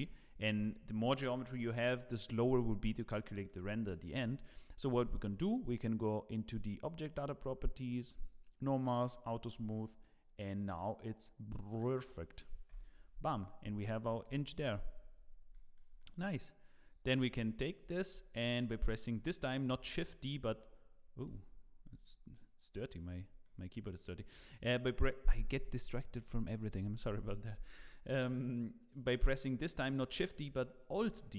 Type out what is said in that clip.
And the more geometry you have, the slower it will be to calculate the render at the end. So what we can do, we can go into the object data properties, no mask, auto smooth, and now it's perfect. Bam, and we have our inch there. Nice. Then we can take this, and by pressing this time not Shift D, but it's dirty. My keyboard is dirty. I get distracted from everything. I'm sorry about that. By pressing this time not Shift D, but Alt D,